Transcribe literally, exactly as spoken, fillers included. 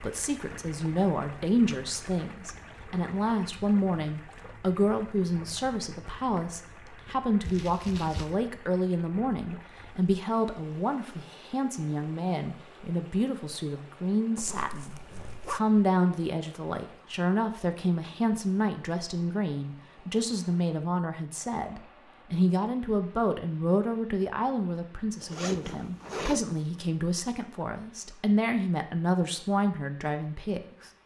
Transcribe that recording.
But secrets, as you know, are dangerous things, and at last, one morning, a girl who was in the service of the palace happened to be walking by the lake early in the morning and beheld a wonderfully handsome young man in a beautiful suit of green satin come down to the edge of the lake. Sure enough, there came a handsome knight dressed in green, just as the maid of honor had said, and he got into a boat and rowed over to the island where the princess awaited him. Presently he came to a second forest, and there he met another swineherd driving pigs.